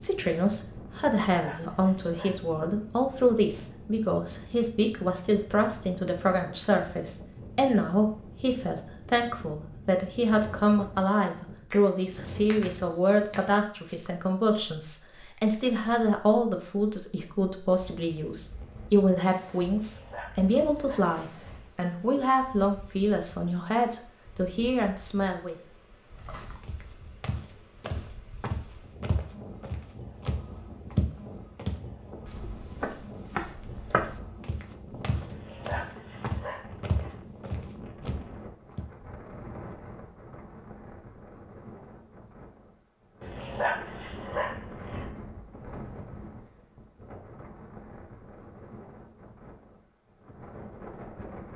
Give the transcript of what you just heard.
Citrinus had held onto his word all through this, because his beak was still thrust into the fragrant surface, and now he felt thankful that he had come alive through this series of world catastrophes and convulsions, and still had all the food he could possibly use. You will have wings and be able to fly, and will have long feelers on your head to hear and to smell with.